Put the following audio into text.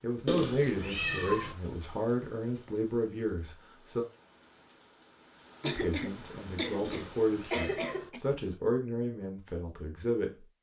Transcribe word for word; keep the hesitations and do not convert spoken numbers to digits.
It was no native inspiration, it was hard, earnest labor of years, so patience and exalted fortitude, such as ordinary men fail to exhibit.